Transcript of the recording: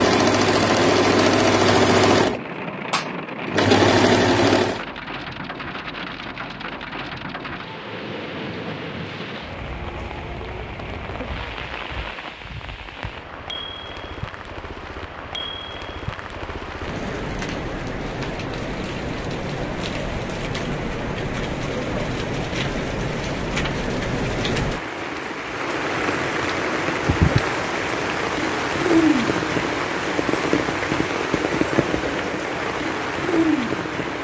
(no speech)